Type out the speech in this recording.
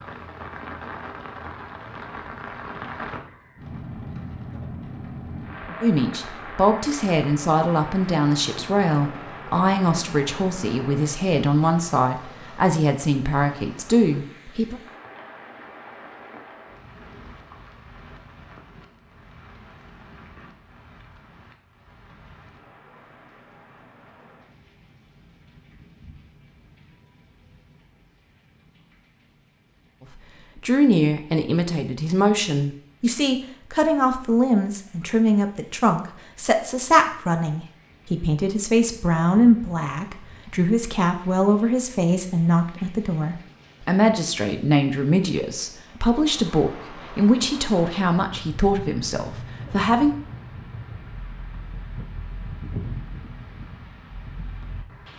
Plumage bobbed his head and sidled up and down the ship's rail, eyeing Osterbridge Hawsey with his head on one side, as he had seen parakeets do. Drew near and imitated his motion. You see, cutting off the limbs and trimming up the trunk sets the sap running. He painted his face brown and black, drew his cap well over his face, and knocked at the door. A magistrate named Remigius published a book in which he told how much he thought of himself for having